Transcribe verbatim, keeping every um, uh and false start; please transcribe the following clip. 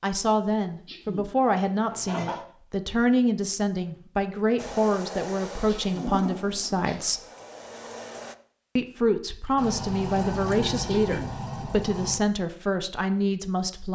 I saw then, for before I had not seen it, the turning and descending by great horrors that were approaching upon divers sides. Sweet fruits promised to me by the voracious leader, but to the centre first I needs must plunge.